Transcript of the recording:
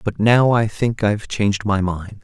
but now I think I've changed my mind.